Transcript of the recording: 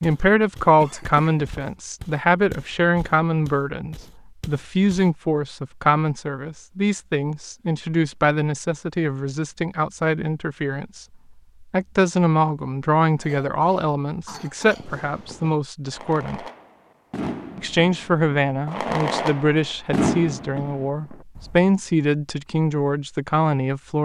Imperative call to common defense, the habit of sharing common burdens, the fusing force of common service. These things, introduced by the necessity of resisting outside interference, act as an amalgam, drawing together all elements, except perhaps the most discordant. Exchanged for Havana, which the British had seized during the war, Spain ceded to King George the colony of Florida.